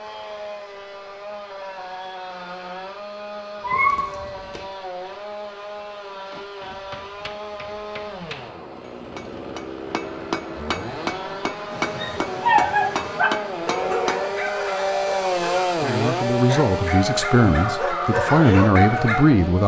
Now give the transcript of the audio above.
Remarkable result of these experiments that the firemen are able to breathe without